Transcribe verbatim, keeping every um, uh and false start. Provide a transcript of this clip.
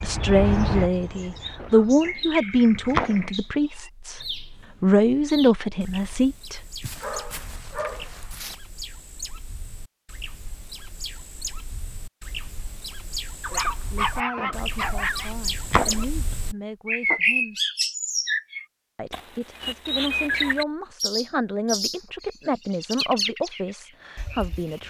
strange lady, the one who had been talking to the priests, rose and offered him her seat. Messiah Donkey passed by and moved to make way for him. It has given us into your masterly handling of the intricate mechanism of the office has been a